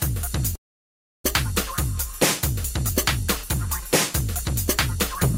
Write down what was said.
(no speech)